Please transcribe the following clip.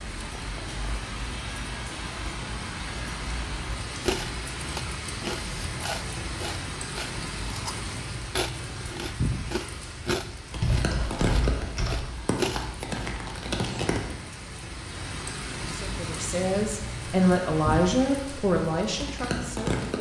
Says, and let Elijah or Elisha try to save